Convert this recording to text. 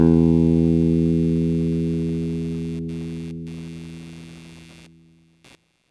(no speech)